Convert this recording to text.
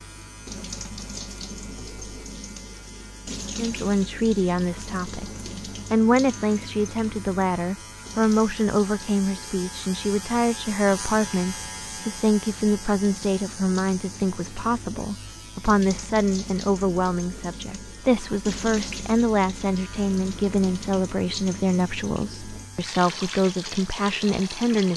Gentle entreaty on this topic, and when at length she attempted the latter, her emotion overcame her speech, and she retired to her apartment to think, if in the present state of her mind to think was possible, upon this sudden and overwhelming subject. This was the first and the last entertainment given in celebration of their nuptials. Herself with those of compassion and tenderness